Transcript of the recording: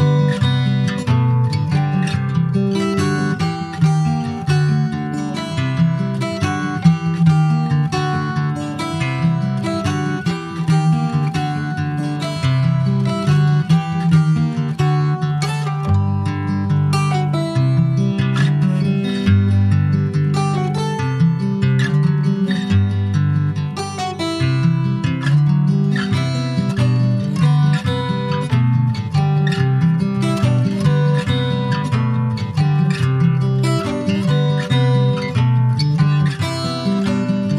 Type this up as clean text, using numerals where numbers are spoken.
(no speech)